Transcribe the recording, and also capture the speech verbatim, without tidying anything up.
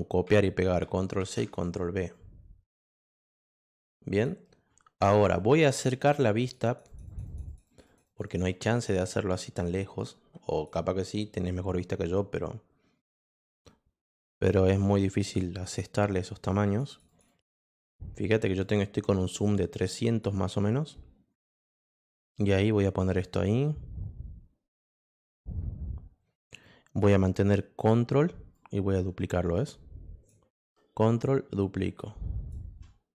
Copiar y pegar, control C y control V. Bien. Ahora voy a acercar la vista porque no hay chance de hacerlo así tan lejos. O capaz que sí, tenés mejor vista que yo, pero, pero es muy difícil asestarle esos tamaños. Fíjate que yo tengo, estoy con un zoom de trescientos más o menos. Y ahí voy a poner esto ahí. Voy a mantener control y voy a duplicarlo, ¿ves? Control, duplico.